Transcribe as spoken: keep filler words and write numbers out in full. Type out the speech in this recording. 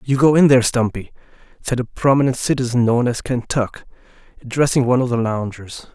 "You go in there, Stumpy," said a prominent citizen known as Kentuck, addressing one of the loungers.